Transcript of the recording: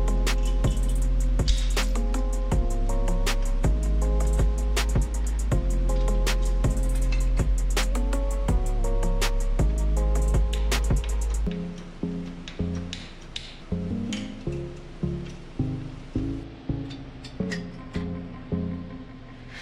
(no speech)